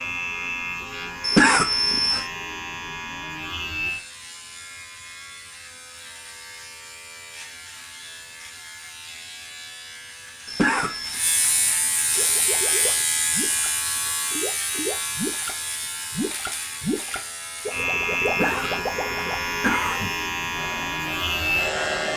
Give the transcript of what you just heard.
(no speech)